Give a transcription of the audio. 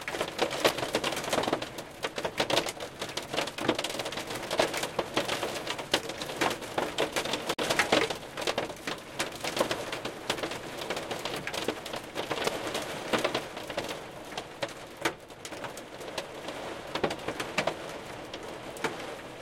(no speech)